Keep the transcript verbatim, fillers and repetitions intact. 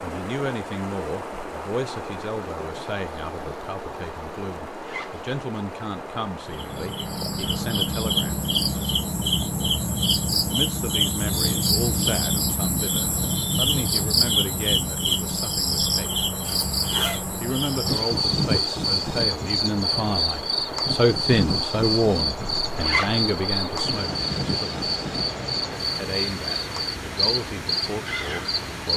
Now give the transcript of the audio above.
If he knew anything more, the voice at his elbow was saying out of the palpitating gloom, "The gentleman can't come, seemingly. He can send a telegram." In the midst of these memories, all sad and some bitter, suddenly he remembered again that he was supping with Kate. He remembered her altered face, so pale even in the firelight, so thin, so worn, and his anger began to smoke in his stomach. Had aimed at the goal he had fought for